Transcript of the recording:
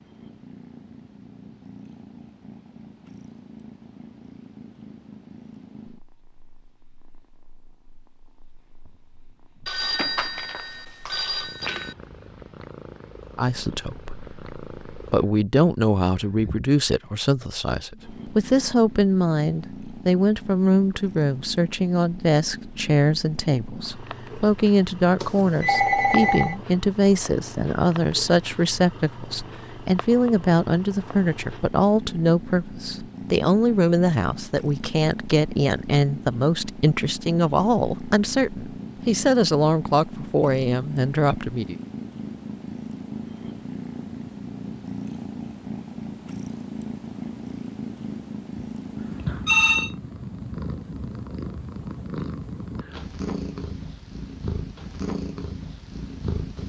Isotope. But we don't know how to reproduce it or synthesize it. With this hope in mind, they went from room to room, searching on desks, chairs, and tables, poking into dark corners, peeping into vases and other such receptacles, and feeling about under the furniture, but all to no purpose. The only room in the house that we can't get in, and the most interesting of all, I'm certain. He set his alarm clock for 4 a.m. and dropped immediately.